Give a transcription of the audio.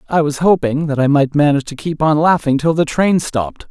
I was hoping that I might manage to keep on laughing till the train stopped.